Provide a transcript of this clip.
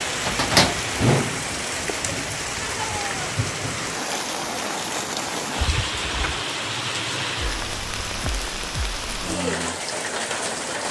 (no speech)